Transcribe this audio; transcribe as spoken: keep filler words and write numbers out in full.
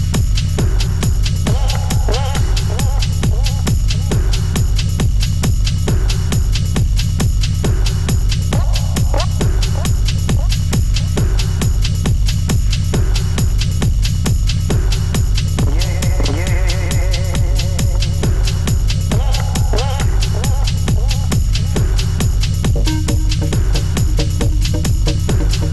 (no speech)